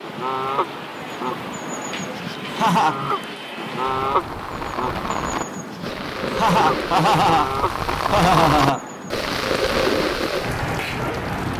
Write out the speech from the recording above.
(no speech)